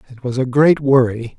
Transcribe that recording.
It was a great worry,